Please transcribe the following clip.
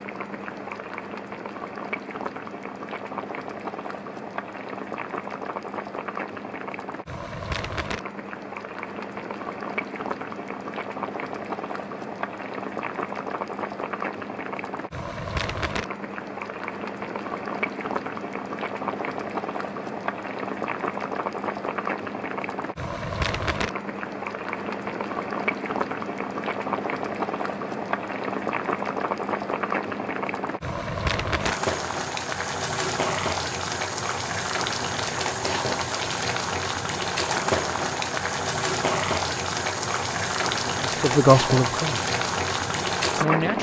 Of the Gospel of Christ. More natural.